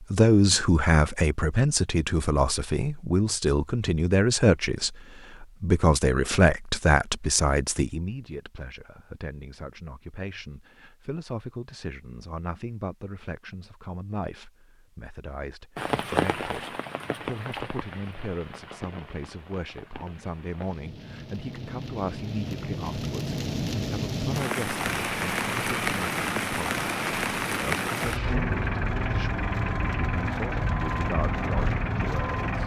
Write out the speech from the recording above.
Those who have a propensity to philosophy will still continue their researches, because they reflect that, besides the immediate pleasure attending such an occupation, philosophical decisions are nothing but the reflections of common life, methodized, connected. He'll have to put in an appearance at some place of worship on Sunday morning, and he can come to us immediately afterwards and have a thorough guessing with regard to logic and words.